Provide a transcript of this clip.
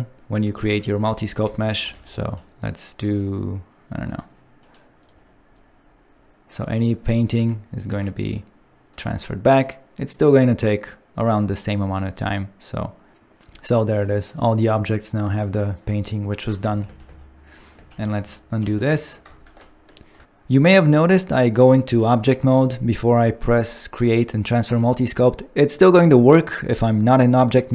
when you create your multi-scope mesh. So let's do, I don't know. So any painting is going to be transferred back. It's still going to take around the same amount of time. So there it is. All the objects now have the painting which was done. And let's undo this. You may have noticed I go into object mode before I press create and transfer multi-scoped. It's still going to work if I'm not in object